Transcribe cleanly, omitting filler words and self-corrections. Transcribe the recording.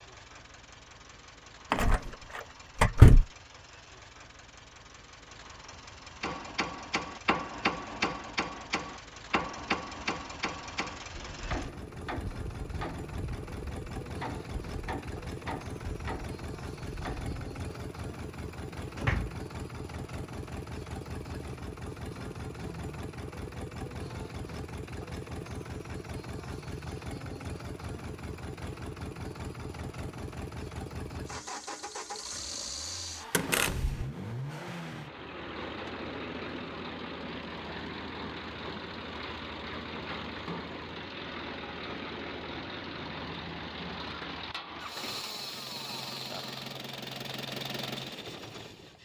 (no speech)